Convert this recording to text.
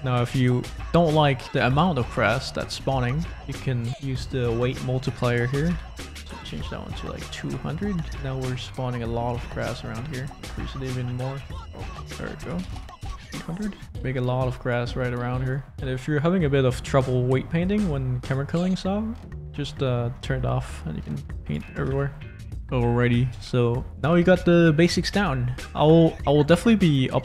Now, if you don't like the amount of crest that's spawning, you can use the weight multiplier here. So change that one to like 200. Now we're spawning a lot of grass around here. Increase it even more. Oh, there we go. 300. Make a lot of grass right around here. And if you're having a bit of trouble weight painting when camera killing stuff, just turn it off and you can paint everywhere. Alrighty, so now we got the basics down. I will definitely be